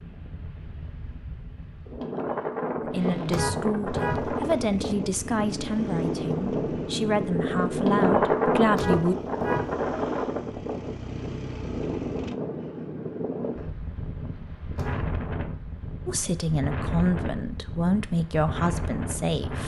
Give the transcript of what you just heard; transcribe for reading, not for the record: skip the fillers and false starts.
In a distorted, evidently disguised handwriting, she read them half aloud, gladly would. Sitting in a convent won't make your husband safe.